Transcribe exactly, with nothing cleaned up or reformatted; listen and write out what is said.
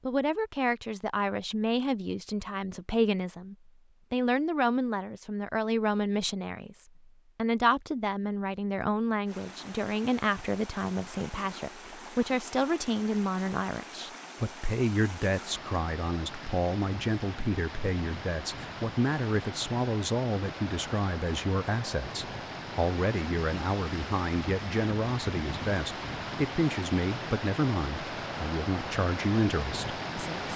But whatever characters the Irish may have used in times of paganism, they learned the Roman letters from the early Roman missionaries, and adopted them in writing their own language during and after the time of Saint Patrick, which are still retained in modern Irish. But pay your debts, cried honest Paul, my gentle Peter, pay your debts. What matter if it swallows all that you describe as your assets? Already you're an hour behind, yet generosity is best. It pinches me, but never mind. I will not charge you interest.